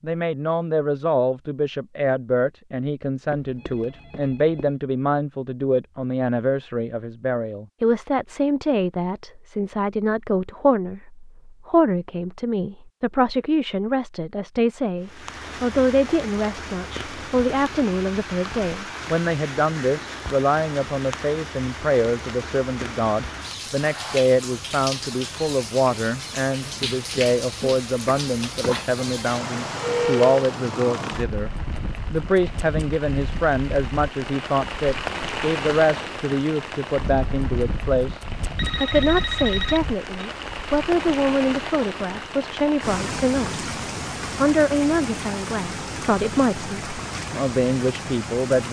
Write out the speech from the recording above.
They made known their resolve to Bishop Eadbert, and he consented to it, and bade them to be mindful to do it on the anniversary of his burial. It was that same day that, since I did not go to Horner, Horner came to me. The prosecution rested, as they say, although they didn't rest much, till the afternoon of the third day. When they had done this, relying upon the faith and prayers of the servant of God, the next day it was found to be full of water, and to this day affords abundance of its heavenly bounty to all that resort thither. The priest, having given his friend as much as he thought fit, gave the rest to the youth to put back into its place. I could not say definitely whether the woman in the photograph was Jenny Bright or not. Under a magnifying glass, thought it might be. Of the English people that